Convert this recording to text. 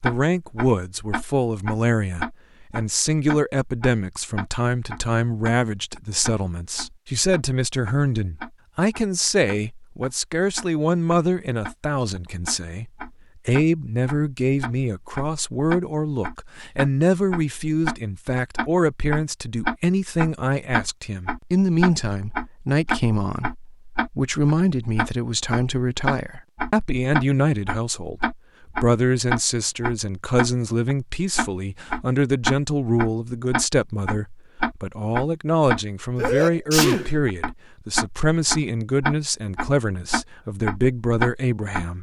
The rank woods were full of malaria, and singular epidemics from time to time ravaged the settlements. She said to Mr. Herndon, "I can say what scarcely one mother in 1,000 can say. Abe never gave me a cross word or look, and never refused in fact or appearance to do anything I asked him." In the meantime, night came on, which reminded me that it was time to retire. Happy and united household, brothers and sisters and cousins living peacefully under the gentle rule of the good stepmother, but all acknowledging from a very early period the supremacy in goodness and cleverness of their big brother Abraham.